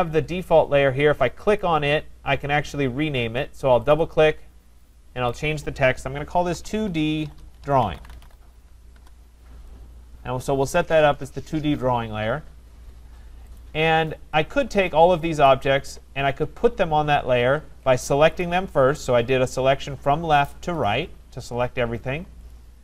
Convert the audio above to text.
have the default layer here. If I click on it, I can actually rename it. So I'll double click and I'll change the text. I'm going to call this 2D drawing. And so we'll set that up as the 2D drawing layer. And I could take all of these objects and I could put them on that layer by selecting them first. So I did a selection from left to right to select everything.